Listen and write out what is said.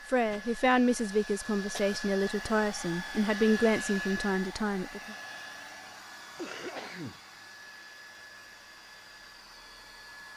Frere, who found Mrs. Vickers' conversation a little tiresome, and had been glancing from time to time at the...